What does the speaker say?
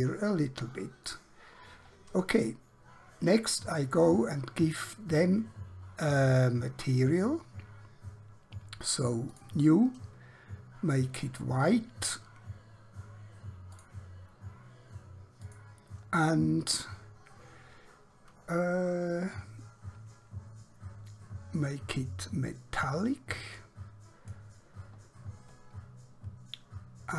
here a little bit. Okay, next I go and give them material. So new, make it white, and make it metallic,